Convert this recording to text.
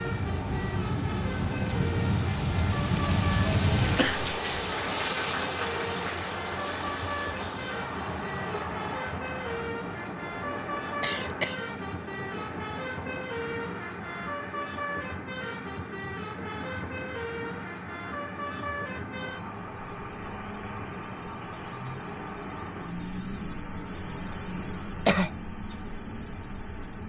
(no speech)